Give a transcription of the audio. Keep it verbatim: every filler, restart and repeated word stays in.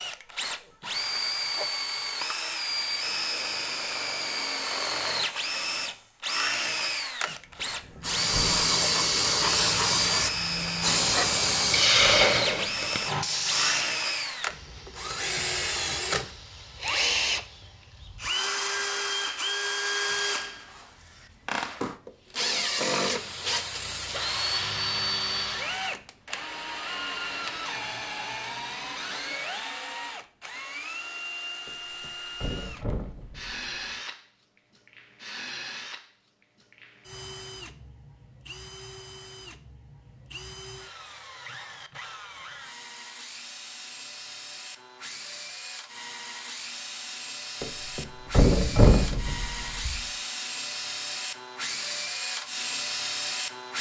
(no speech)